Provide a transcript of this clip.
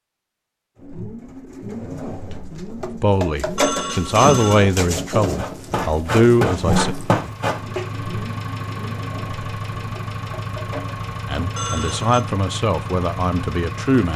Boldly, since either way there is trouble, I'll do as I say. And decide for myself whether I'm to be a true man